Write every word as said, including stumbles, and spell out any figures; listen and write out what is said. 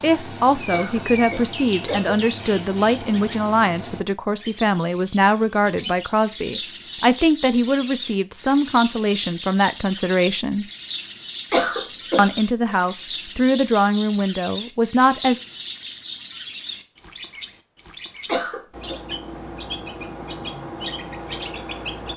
If, also, he could have perceived and understood the light in which an alliance with the De Courcy family was now regarded by Crosbie, I think that he would have received some consolation from that consideration. On into the house, through the drawing-room window, was not as...